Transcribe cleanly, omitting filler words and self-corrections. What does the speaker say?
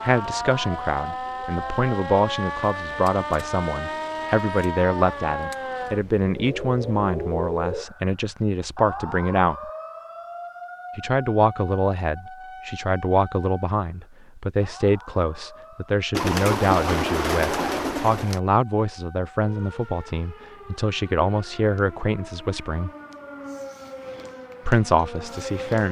Had a discussion crowd, and the point of abolishing the clubs was brought up by someone. Everybody there leapt at it. It had been in each one's mind, more or less, and it just needed a spark to bring it out. He tried to walk a little ahead. She tried to walk a little behind, but they stayed close, that there should be no doubt whom she was with, talking in loud voices of their friends on the football team, until she could almost hear her acquaintances whispering. Prince office to see Fairness.